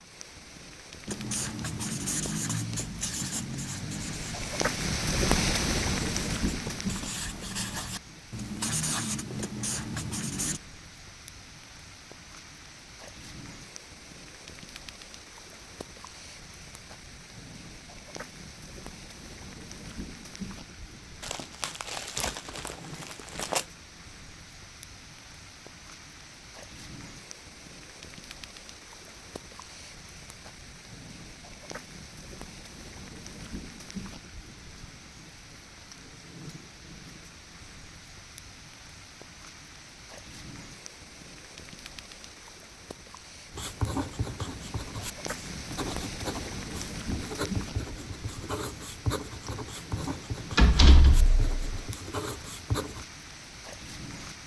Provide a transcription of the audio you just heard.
(no speech)